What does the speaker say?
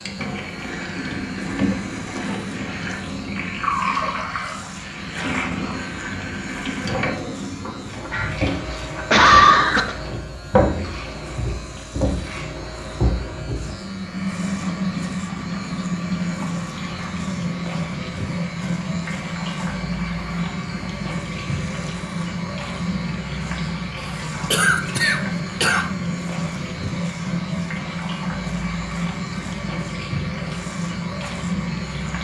(no speech)